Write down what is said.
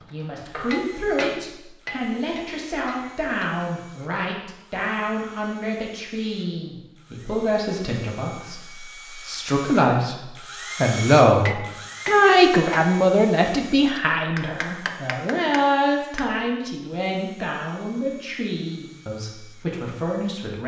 You must creep through it and let yourself down, right down under the tree." He pulled out his tinderbox, struck a light, and lo! my grandmother left it behind her the last time she went down the tree, which were furnished with